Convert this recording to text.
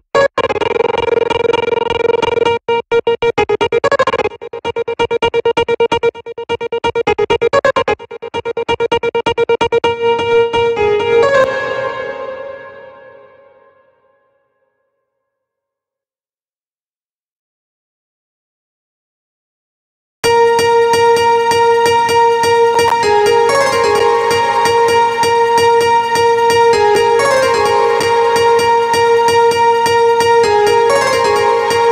(no speech)